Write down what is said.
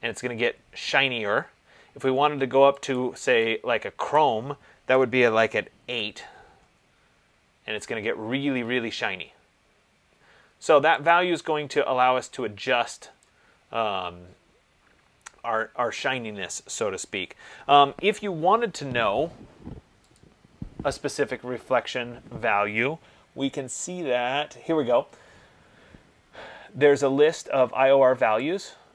and it's going to get shinier. If we wanted to go up to, say, like a chrome, that would be like an 8, and it's going to get really, really shiny. So that value is going to allow us to adjust our shininess, so to speak. If you wanted to know a specific reflection value, we can see that, here we go. There's a list of IOR values